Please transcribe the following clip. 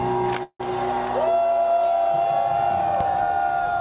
(no speech)